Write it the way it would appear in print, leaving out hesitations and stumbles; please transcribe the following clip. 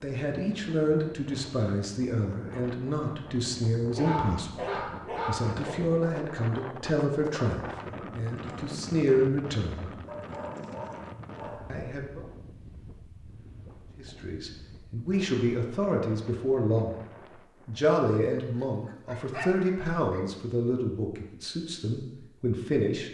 They had each learned to despise the other, and not to sneer was impossible. For Santa Fiola had come to tell of her triumph, and to sneer in return. I have histories, and we shall be authorities before long. Jolly and Monk offer £30 for the little book if it suits them. When finished,